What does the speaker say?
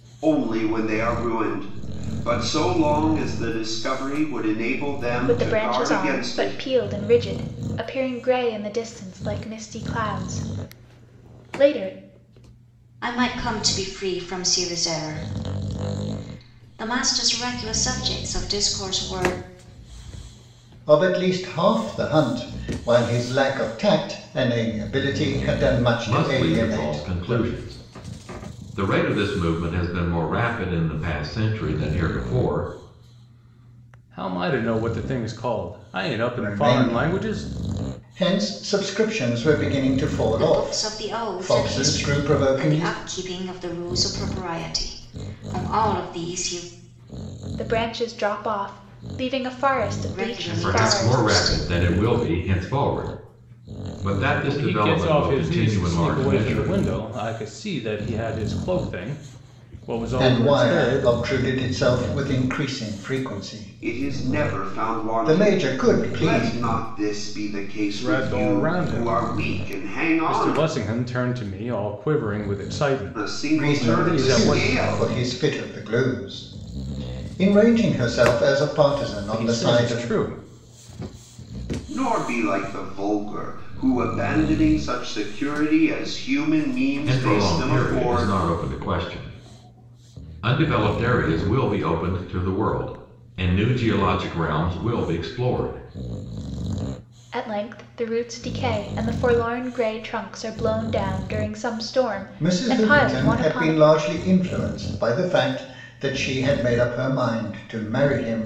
only when they are ruined. But so long as the discovery would enable them to guard against it. But peeled and rigid, appearing gray in the distance like misty clouds. Later, I might come to be free from Seer's error. The Master's regular subjects of discourse were of at least half the hunt, while his lack of tact and amiability had done much to alienate. False conclusions. The rate of this movement has been more rapid in the past century than heretofore. How am I to know what the thing is called? I ain't up in foreign languages. Hence, subscriptions were beginning to fall off. Books of the old foxes grew provokingly. The upkeeping of the rules of propriety. On all of these the branches drop off, leaving a forest of bleached perhaps more rapid than it will be henceforward. But that this development will continue in large measure. The window, I could see that he had his cloak thing. What was all and wire obtruded itself with increasing frequency. It is never found wanting. The Major could please. Let not this be the case with you who are weak and hang on. Mr. Lessingham turned to me, all quivering with excitement. A single turn for his fit of the glues. In ranging herself as a partisan on the side of true. Nor be like the vulgar, who abandoning such security as human means they still afford. Is not open to question. Undeveloped areas will be opened to the world, and new geologic realms will be explored. At length, the roots decay, and the forlorn grey trunks are blown down during some storm, Mrs. and piled one upon. Had been largely influenced by the fact that she had made up her mind to marry him